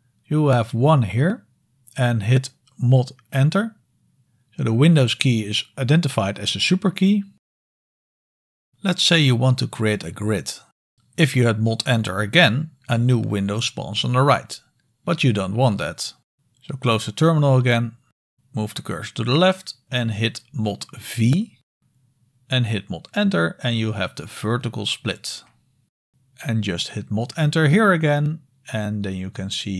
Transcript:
You have 1 here and hit Mod Enter. So the Windows key is identified as a super key. Let's say you want to create a grid. If you hit Mod Enter again, a new window spawns on the right, but you don't want that. So close the terminal again, move the cursor to the left and hit Mod V and hit Mod Enter and you have the vertical split. And just hit Mod Enter here again and then you can see